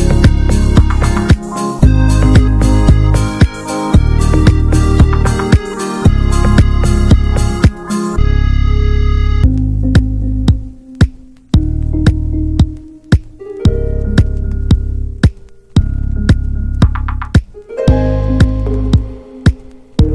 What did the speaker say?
(no speech)